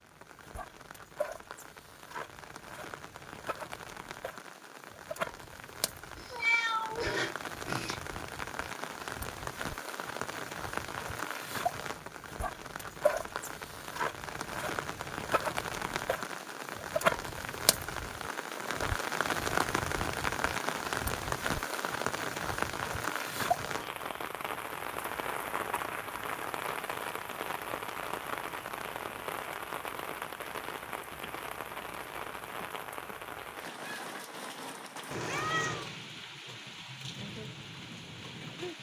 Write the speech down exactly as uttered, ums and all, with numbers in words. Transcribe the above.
(no speech)